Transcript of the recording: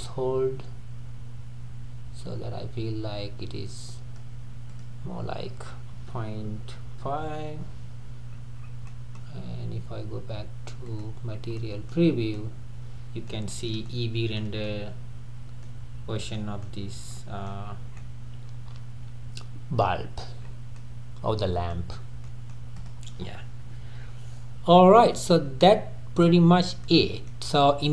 hold so that I feel like it is more like 0.5, and if I go back to material preview, you can see EB render version of this bulb or the lamp. Yeah, all right, so that pretty much it. So in